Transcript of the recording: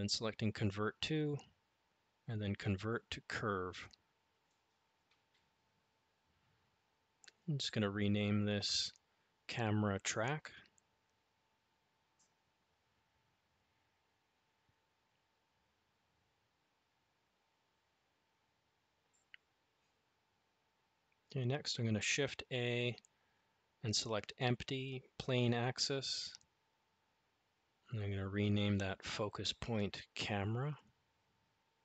and selecting Convert To, and then Convert to Curve. I'm just going to rename this Camera Track. Okay, next I'm going to Shift A and select Empty Plane Axis. And I'm going to rename that Focus Point Camera.